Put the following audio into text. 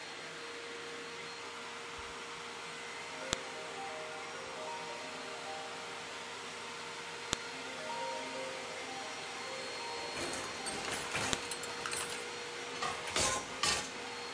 (no speech)